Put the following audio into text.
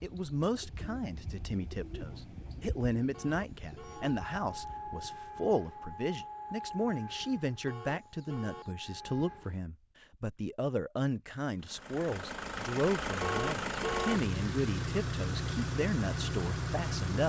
It was most kind to Timmy Tiptoes. It lent him its nightcap, and the house was full of provision. Next morning she ventured back to the nut bushes to look for him, but the other unkind squirrels drove them away. Timmy and Goody Tiptoes keep their nut store fastened up.